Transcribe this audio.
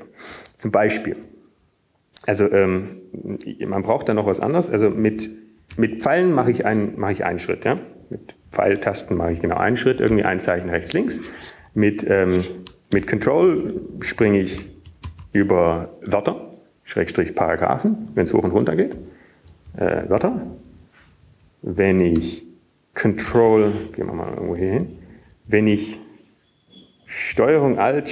Zum Beispiel. Also man braucht da noch was anderes. Also mit Pfeilen mache ich einen Schritt. Ja? Mit Pfeiltasten mache ich genau einen Schritt, irgendwie ein Zeichen rechts, links. Mit Control springe ich über Wörter, Schrägstrich Paragraphen, wenn es hoch und runter geht. Wörter. Wenn ich Control, gehen wir mal irgendwo hier hin, wenn ich Steuerung Alt